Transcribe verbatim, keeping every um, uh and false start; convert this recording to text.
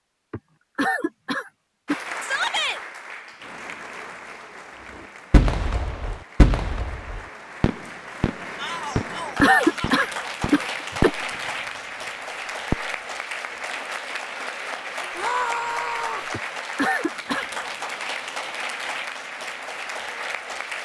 Stop it!